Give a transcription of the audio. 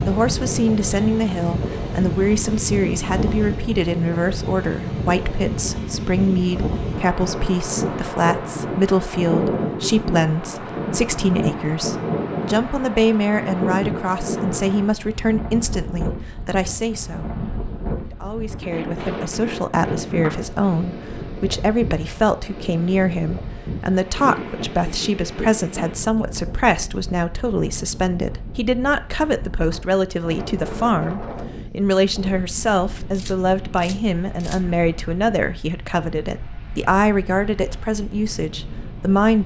The horse was seen descending the hill, and the wearisome series had to be repeated in reverse order: White Pits, Springmead, Capel's Piece, The Flats, Middlefield, Sheeplands, 16 acres. Jump on the bay mare and ride across and say he must return instantly, that I say so. He always carried with him a social atmosphere of his own, which everybody felt who came near him, and the talk which Bathsheba's presence had somewhat suppressed was now totally suspended. He did not covet the post relatively to the farm. In relation to herself, as beloved by him and unmarried to another, he had coveted it. The eye regarded its present usage, the mind